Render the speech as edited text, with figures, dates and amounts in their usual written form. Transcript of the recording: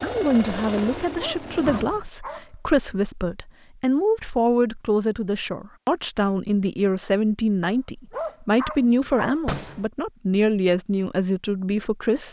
"I'm going to have a look at the ship through the glass," Chris whispered, and moved forward closer to the shore. Georgetown in the year 1790 might be new for Amos, but not nearly as new as it would be for Chris.